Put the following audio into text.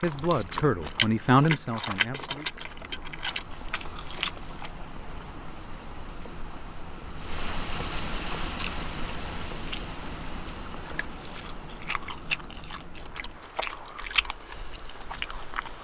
His blood curdled when he found himself in absolute...